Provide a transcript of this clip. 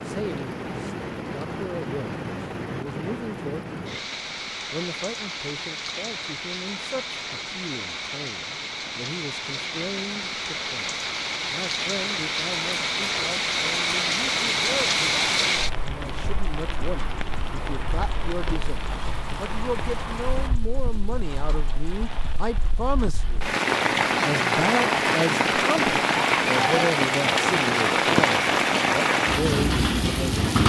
sailing stopped where it was. It was moving toward him when the frightened patient called to him in such a peculiar tone that he was constrained to cry. My friend, if I must speak out plainly, you deserve to die, and I shouldn't much wonder if you got your desert. But you'll get no more money out of me, I promise you. As bad as company, or whatever that city was called, that boy was